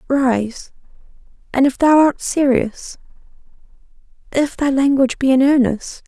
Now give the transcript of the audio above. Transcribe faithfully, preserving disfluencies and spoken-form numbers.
Rise, and if thou art serious, if thy language be in earnest,